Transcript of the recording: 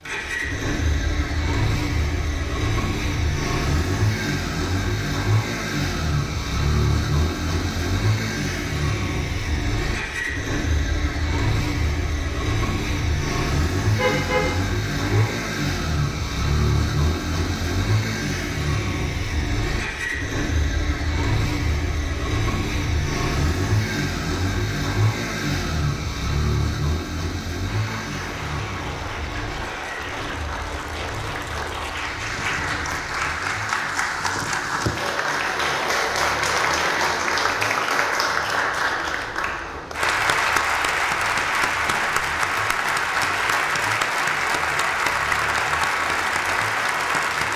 (no speech)